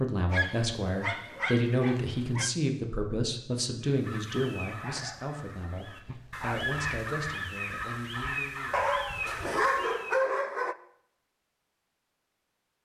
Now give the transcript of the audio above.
Lamel, Esquire, Lady noted that he conceived the purpose of subduing his dear wife, Mrs. Alfred Lamel, by at once divesting her of any